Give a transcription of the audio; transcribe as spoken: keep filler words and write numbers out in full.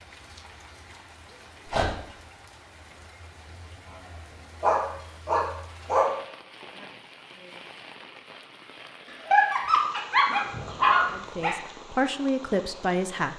Partially eclipsed by his hat.